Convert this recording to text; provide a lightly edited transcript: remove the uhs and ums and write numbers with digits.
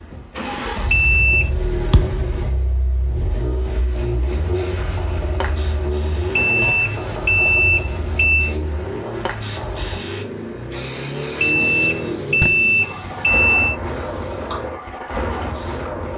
(no speech)